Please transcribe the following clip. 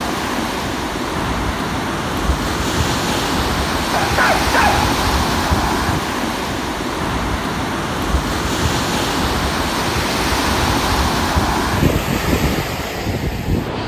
(no speech)